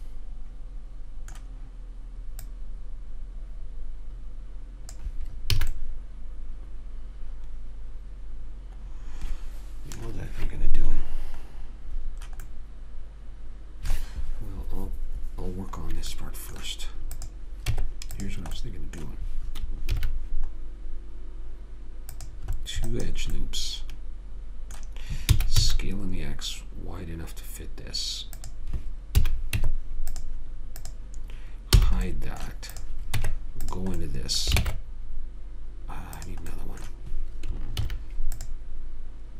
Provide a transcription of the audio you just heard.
What was I thinking of doing? Well, I'll work on this part first. Here's what I was thinking of doing. 2 edge loops. Scaling the X wide enough to fit this. Hide that. Go into this. I need another one.